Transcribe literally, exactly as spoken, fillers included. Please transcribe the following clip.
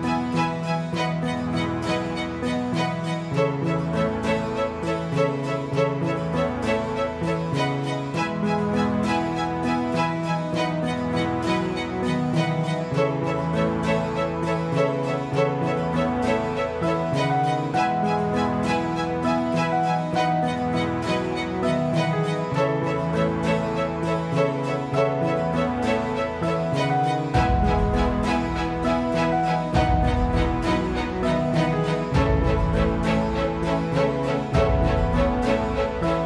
(no speech)